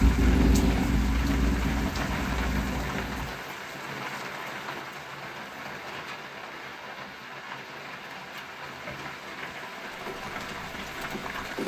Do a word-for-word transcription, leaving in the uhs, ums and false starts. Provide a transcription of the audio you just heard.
(no speech)